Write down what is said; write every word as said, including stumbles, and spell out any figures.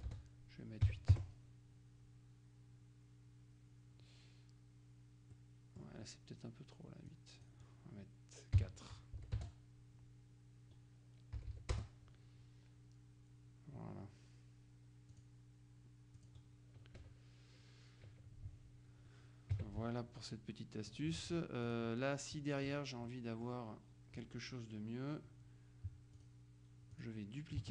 Je vais mettre huit. Ouais, là c'est peut-être un peu trop, là, huit. On va mettre quatre. Voilà. Voilà pour cette petite astuce. Euh, là, si derrière j'ai envie d'avoir quelque chose de mieux, je vais dupliquer